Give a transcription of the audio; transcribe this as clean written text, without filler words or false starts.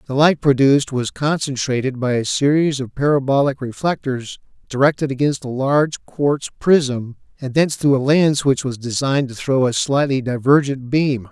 The light produced was concentrated by a series of parabolic reflectors directed against a large quartz prism and thence through a lens which was designed to throw a slightly divergent beam.